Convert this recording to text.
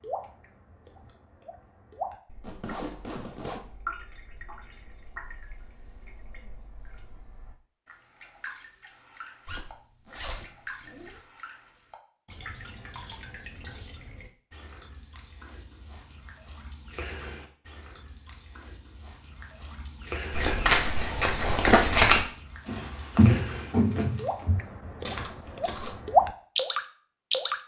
(no speech)